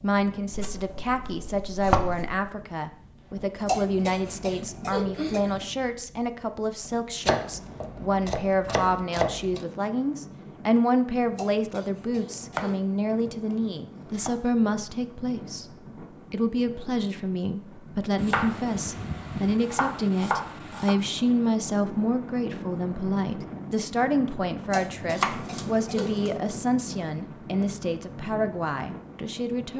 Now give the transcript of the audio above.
Mine consisted of khaki such as I wore in Africa, with a couple of United States Army flannel shirts and a couple of silk shirts, one pair of hobnailed shoes with leggings, and one pair of laced leather boots coming nearly to the knee. The supper must take place. It will be a pleasure for me, but let me confess that in accepting it, I have shewn myself more grateful than polite. The starting point for our trip was to be Asuncion in the states of Paraguay. After she had returned